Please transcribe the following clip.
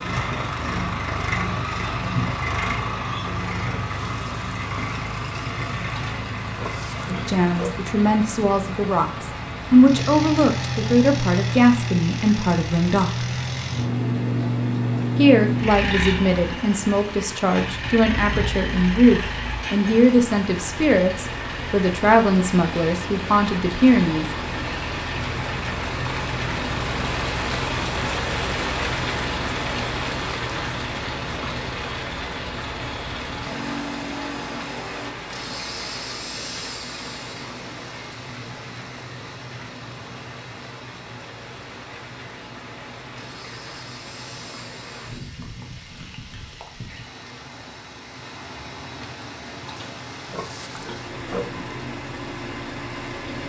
Down the tremendous walls of the rocks, and which overlooked the greater part of Gascony and part of Languedoc. Here light was admitted and smoke discharged through an aperture in the roof, and here the scent of spirits for the travelling smugglers who haunted the Pyrenees